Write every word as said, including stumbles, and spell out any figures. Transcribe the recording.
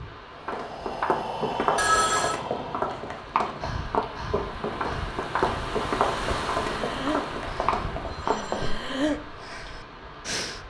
(no speech)